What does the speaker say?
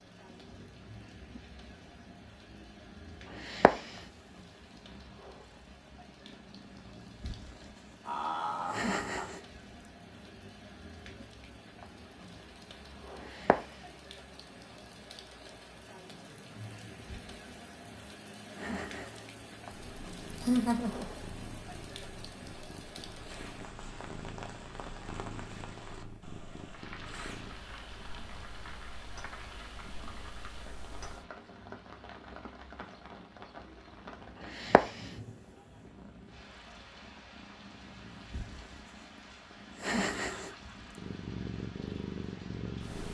(no speech)